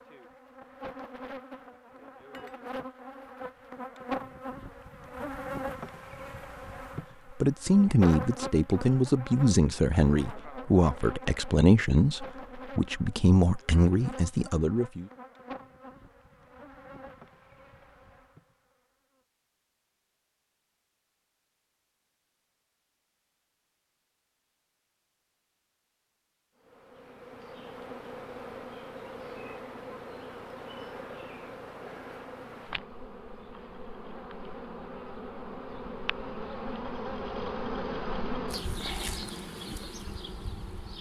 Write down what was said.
But it seemed to me that Stapleton was abusing Sir Henry, who offered explanations, which became more angry as the other refused.